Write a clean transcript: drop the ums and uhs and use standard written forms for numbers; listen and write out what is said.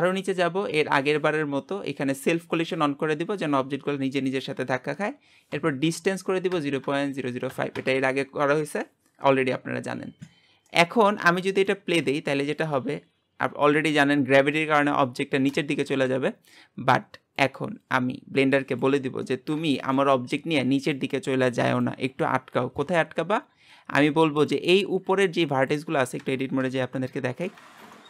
আরও নিচে যাব, এর আগের বারের মতো এখানে সেলফ কোলিশন অন করে দিব যেন অবজেক্টগুলো নিজের সাথে ধাক্কা খায়। এরপর ডিস্টেন্স করে দিব 0.005, এটা এর আগে করা হয়েছে, অলরেডি আপনারা জানেন। এখন আমি যদি এটা প্লে দিই তাহলে যেটা হবে, অলরেডি জানেন গ্র্যাভিটির কারণে অবজেক্টটা নিচের দিকে চলে যাবে। বাট এখন আমি ব্লেন্ডারকে বলে দিব যে তুমি আমার অবজেক্ট নিয়ে নিচের দিকে চলে যাও না, একটু আটকাও। কোথায় আটকাবা? আমি বলবো যে এই উপরের যে ভার্টেক্সগুলো আছে, একটু এডিট মোডে যে আপনাদেরকে দেখাই,